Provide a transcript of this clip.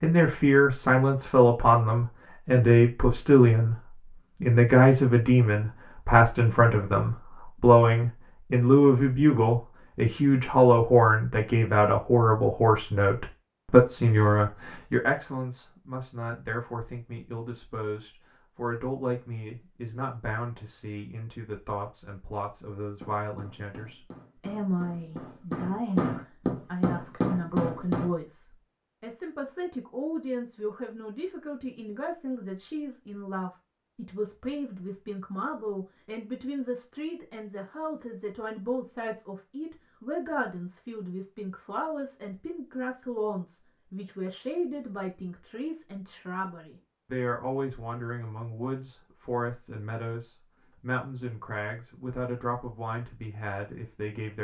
In their fear, silence fell upon them, and a postilion, in the guise of a demon, passed in front of them, blowing, in lieu of a bugle, a huge hollow horn that gave out a horrible hoarse note. But, Signora, your Excellence must not therefore think me ill-disposed, for a dolt like me is not bound to see into the thoughts and plots of those vile enchanters. Am I dying? I asked in a broken voice. A sympathetic audience will have no difficulty in guessing that she is in love. It was paved with pink marble, and between the street and the houses that lined both sides of it were gardens filled with pink flowers and pink grass lawns, which were shaded by pink trees and shrubbery. They are always wandering among woods, forests, and meadows, mountains and crags, without a drop of wine to be had if they gave their